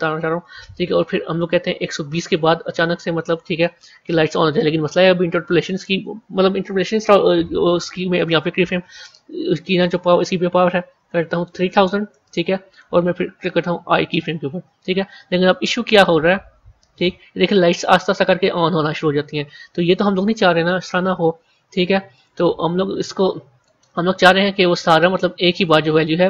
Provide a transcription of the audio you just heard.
बताना चाह रहा हूँ, ठीक है। और फिर हम लोग कहते हैं 120 के बाद अचानक से मतलब ठीक है कि लाइट्स ऑन हो जाए, लेकिन मसला है अभी इंटरपोलेशन की, मतलब इंटरपोलेशन की मैं अब यहाँ पे की-फ्रेम की ना जो पावर इसकी पावर है करता हूँ 3000, ठीक है, और मैं फिर क्लिक करता हूँ आई की-फ्रेम के ऊपर, ठीक है। लेकिन अब इशू क्या हो रहा है, ठीक, देखिए लाइट्स आस्ता आस्ता करके ऑन होना शुरू हो जाती हैं, तो ये तो हम लोग नहीं चाह रहे ना, इस तरह ना हो, ठीक है। तो हम लोग चाह रहे हैं कि वो सारा मतलब एक ही बार जो वैल्यू है